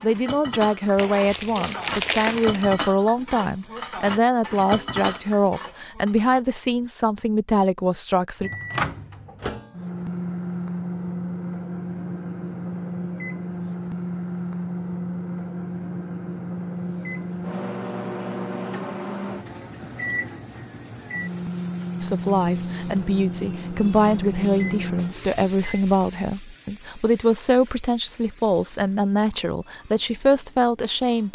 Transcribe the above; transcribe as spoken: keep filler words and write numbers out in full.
They did not drag her away at once, but sang with her for a long time, and then at last dragged her off, and behind the scenes something metallic was struck through. Of life and beauty combined with her indifference to everything about her. But it was so pretentiously false and unnatural that she first felt ashamed